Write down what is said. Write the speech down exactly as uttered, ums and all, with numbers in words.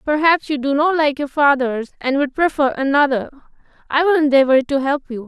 Perhaps you do not like your father's and would prefer another. I will endeavor to help you.